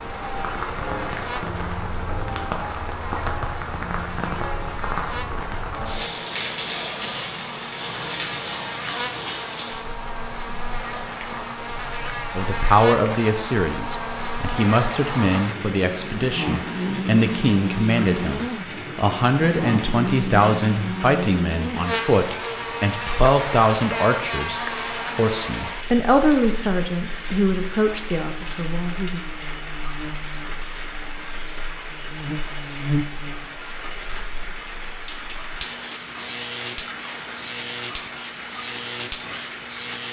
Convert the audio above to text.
Of the power of the Assyrians, and he mustered men for the expedition, and the king commanded him 120,000 fighting men on foot, and 12,000 archers, horsemen. An elderly sergeant who would approach the officer while he was...